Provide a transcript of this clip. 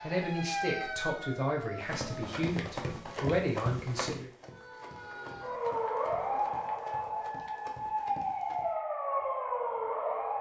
An ebony stick topped with ivory has to be humid. Already I'm considering...